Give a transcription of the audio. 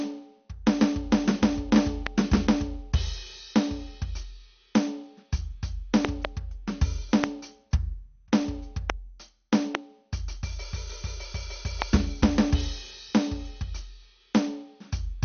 (no speech)